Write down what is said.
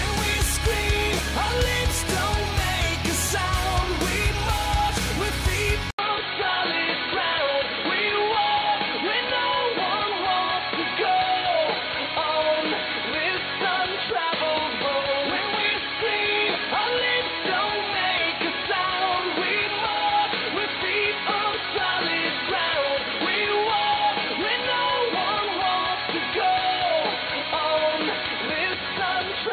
(no speech)